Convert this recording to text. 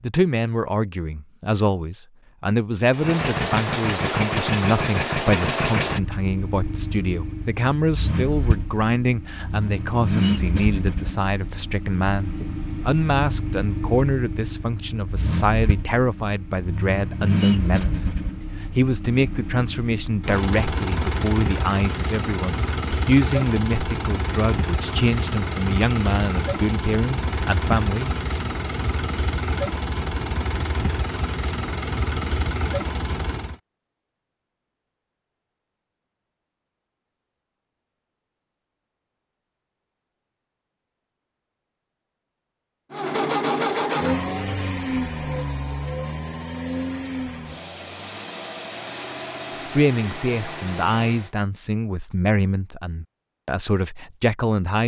The two men were arguing, as always, and it was evident that the banker was accomplishing nothing by this constant hanging about the studio. The cameras still were grinding, and they caught him as he kneeled at the side of the stricken man. Unmasked and cornered at this function of a society terrified by the dread unknown menace, he was to make the transformation directly before the eyes of everyone, using the mythical drug which changed him from a young man of good appearance and family flaming face and eyes dancing with merriment and a sort of Jekyll and Hyde